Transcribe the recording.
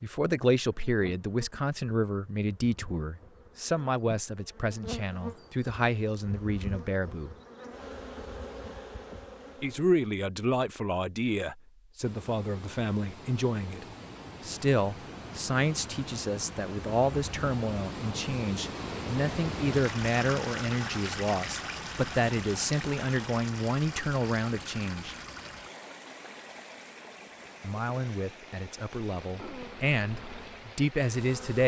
Before the glacial period, the Wisconsin River made a detour, some mile west of its present channel, through the high hills in the region of Baraboo. "It's really a delightful idea," said the father of the family, enjoying it. Still, science teaches us that with all this turmoil and change, nothing either of matter or energy is lost, but that it is simply undergoing one eternal round of change. A mile in width at its upper level, and, deep as it is today,